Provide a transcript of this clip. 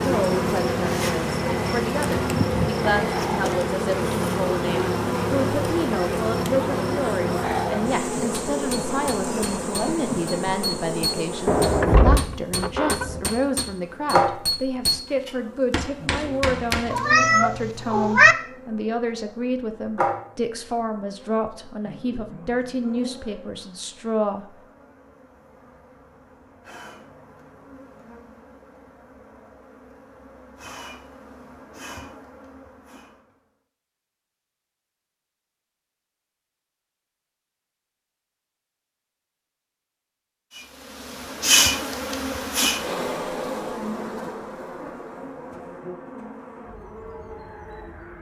for the other. Because that was as if holding full of different stories. And yet, instead of the silence and solemnity demanded by the occasion, laughter and jests arose from the crowd. They have Skipford Wood took my word on it, muttered Tom, and the others agreed with him. Dick's form was dropped on a heap of dirty newspapers and straw.